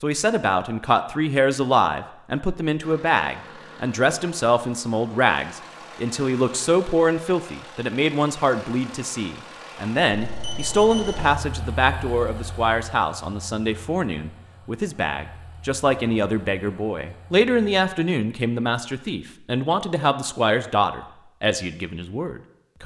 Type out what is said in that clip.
So he set about and caught 3 hares alive, and put them into a bag, and dressed himself in some old rags, until he looked so poor and filthy that it made one's heart bleed to see. And then he stole into the passage at the back door of the squire's house on the Sunday forenoon, with his bag, just like any other beggar boy. Later in the afternoon came the master thief, and wanted to have the squire's daughter, as he had given his word.